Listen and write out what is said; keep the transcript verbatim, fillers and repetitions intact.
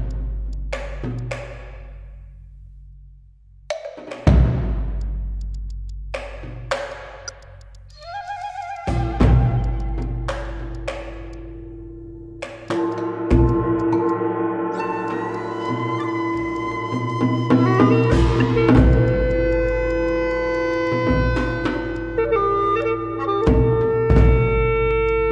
(no speech)